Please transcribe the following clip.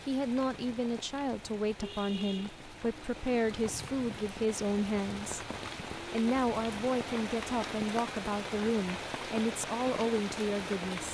He had not even a child to wait upon him, but prepared his food with his own hands. And now our boy can get up and walk about the room, and it's all owing to your goodness.